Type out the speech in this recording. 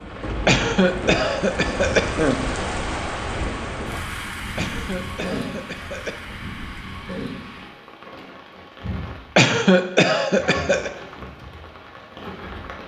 (no speech)